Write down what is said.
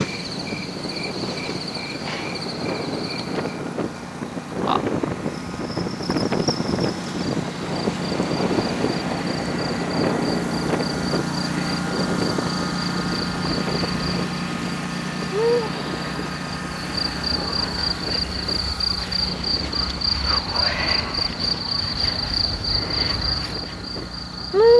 (no speech)